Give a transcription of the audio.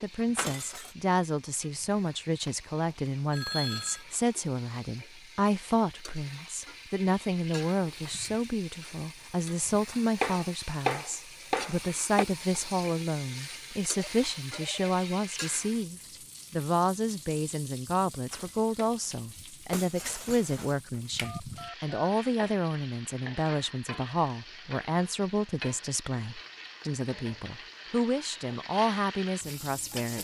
The princess, dazzled to see so much riches collected in one place, said to Aladdin, "I thought, Prince, that nothing in the world was so beautiful as the Sultan my father's palace, but the sight of this hall alone is sufficient to show I was deceived." The vases, basins, and goblets were gold also, and of exquisite workmanship, and all the other ornaments and embellishments of the hall were answerable to this display. These are the people who wished him all happiness and prosperity.